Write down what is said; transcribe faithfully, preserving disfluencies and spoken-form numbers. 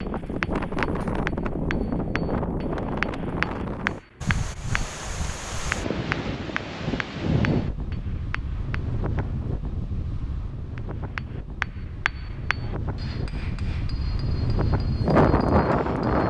(no speech)